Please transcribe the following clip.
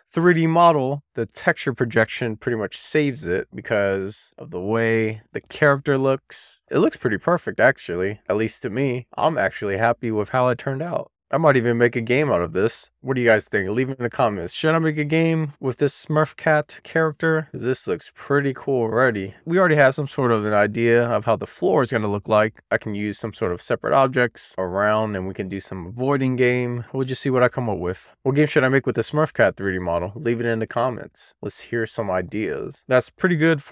3D model, the texture projection pretty much saves it because of the way the character looks. It looks pretty perfect, actually, at least to me. I'm actually happy with how it turned out. I might even make a game out of this. What do you guys think? Leave it in the comments. Should I make a game with this Smurf cat character? This looks pretty cool already. We already have some sort of an idea of how the floor is going to look like. I can use some sort of separate objects around and we can do some avoiding game. We'll just see what I come up with. What game should I make with the Smurf cat 3D model? Leave it in the comments. Let's hear some ideas. That's pretty good